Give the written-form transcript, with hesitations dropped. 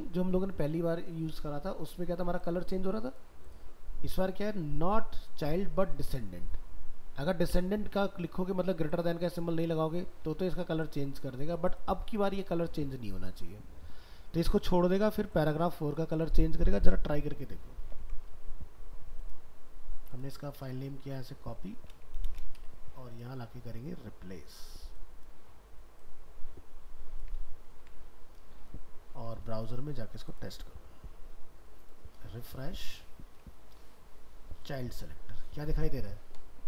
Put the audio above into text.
जो हम लोगों ने पहली बार यूज़ करा था उसमें क्या था, हमारा कलर चेंज हो रहा था। इस बार क्या है, नॉट चाइल्ड बट डिसेंडेंट। अगर डिसेंडेंट का लिखोगे मतलब ग्रेटर देन का सिंबल नहीं लगाओगे तो इसका कलर चेंज कर देगा, बट अब की बार ये कलर चेंज नहीं होना चाहिए, तो इसको छोड़ देगा। फिर पैराग्राफ 4 का कलर चेंज करेगा। जरा ट्राई करके देखो। हमने इसका फाइल नेम किया ऐसे कॉपी और यहाँ लाके करेंगे रिप्लेस और ब्राउज़र में जाके इसको टेस्ट करो। रिफ्रेश, चाइल्ड सेलेक्टर, क्या दिखाई दे रहा है?